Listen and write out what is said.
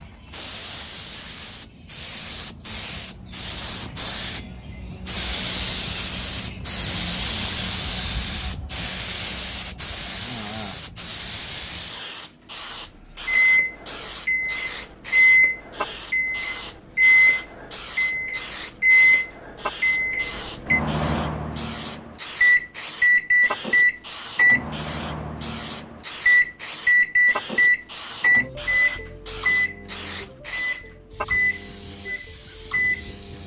(no speech)